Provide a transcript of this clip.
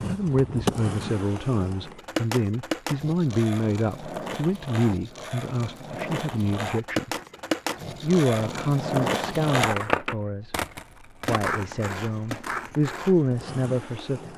Having read this over several times, and then, his mind being made up, he went to Minnie and asked if she had any objection. "You are a consummate scoundrel, Torres," quietly said Joan, whose coolness never forsook